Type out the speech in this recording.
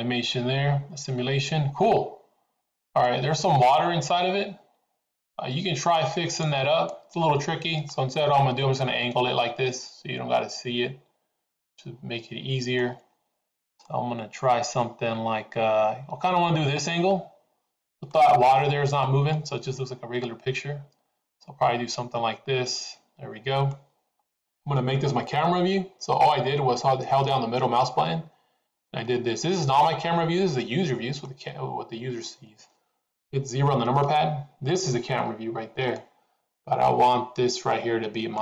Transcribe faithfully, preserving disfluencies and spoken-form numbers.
animation there, a simulation. Cool. All right, there's some water inside of it. Uh, you can try fixing that up. It's a little tricky. So instead, all I'm gonna do, I'm just gonna angle it like this so you don't gotta see it to make it easier. So I'm gonna try something like, uh, I kind of wanna do this angle. The thought water there is not moving, so it just looks like a regular picture. So I'll probably do something like this. There we go. I'm gonna make this my camera view. So all I did was hold, held down the middle mouse button. I did this. This is not my camera view. This is the user view. So the what the user sees. Hit zero on the number pad. This is the camera view right there. But I want this right here to be my